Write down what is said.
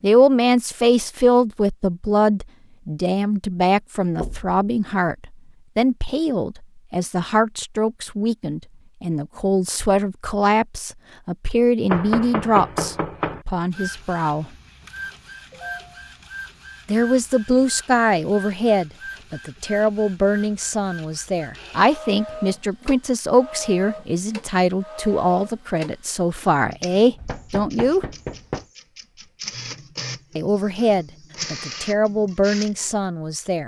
The old man's face filled with the blood dammed back from the throbbing heart, then paled as the heart strokes weakened, and the cold sweat of collapse appeared in beady drops upon his brow. There was the blue sky overhead, but the terrible burning sun was there. I think Mr. Quintus Oakes here is entitled to all the credit so far, eh? Don't you? Overhead, but the terrible burning sun was there.